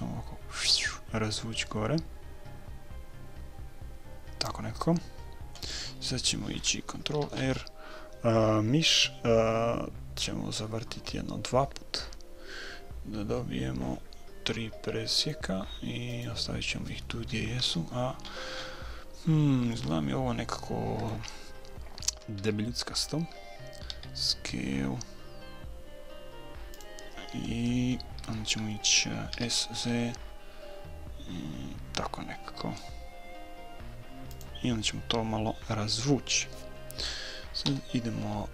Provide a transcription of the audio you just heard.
razvući gore. Tako nekako. Sad ćemo ići Ctrl R, miš ćemo zavrtiti jedno 2 put da dobijemo 3 presjeka i ostavit ćemo ih tu gdje jesu, a izgleda mi ovo nekako debeljutskasto. Scale i onda ćemo ići SZ i tako nekako. I onda ćemo to malo razvući. Sad idemo